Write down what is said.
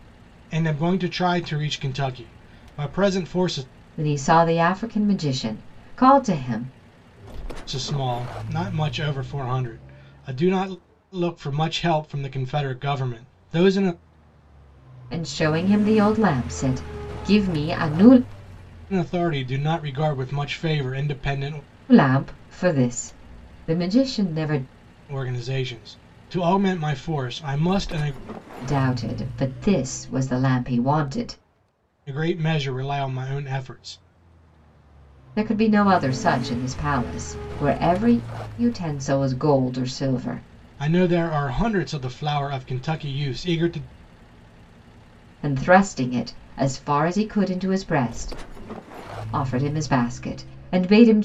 and am going to try to reach Kentucky. My present force... When he saw the African magician, called to him. It's small, not much over 400. I do not look for much help from the Confederate government. Those in a... And showing him the old lamp, said, "Give me a new authority do not regard with much favor independent lamp for this." The magician never organizations. To augment my force, I must and I doubted, but this was the lamp he wanted. In a great measure rely on my own efforts. There could be no other such in his palace, where every utensil was gold or silver. I know there are hundreds of the flower of Kentucky youths eager to... And thrusting it as far as he could into his breast, offered him his basket, and bade him